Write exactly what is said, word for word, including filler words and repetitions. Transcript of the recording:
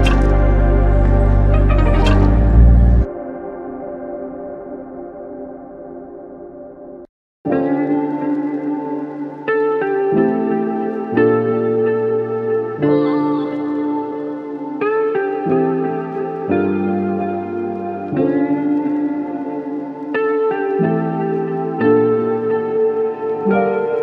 (no speech)